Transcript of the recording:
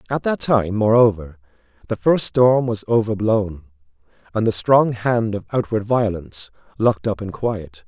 At that time, moreover, the first storm was overblown, and the strong hand of outward violence locked up in quiet.